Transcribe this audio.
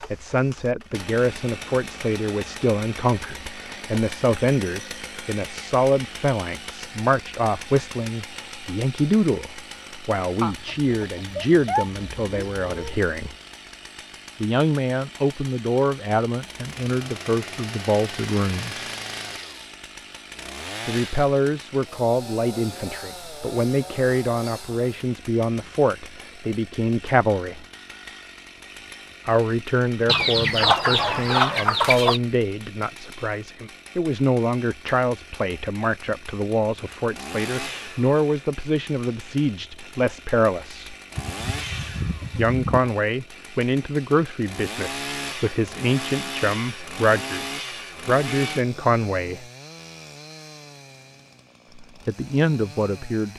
At sunset, the garrison of Fort Slater was still unconquered, and the South Enders, in a solid phalanx, marched off whistling Yankee Doodle, while we cheered and jeered them until they were out of hearing. The young man opened the door of adamant and entered the first of the vaulted rooms. The repellers were called light infantry, but when they carried on operations beyond the fort, they became cavalry. Our return, therefore, by the first train on the following day did not surprise him. It was no longer child's play to march up to the walls of Fort Slater, nor was the position of the besieged less perilous. Young Conway went into the grocery business with his ancient chum, Rogers. Rogers and Conway. At the end of what appeared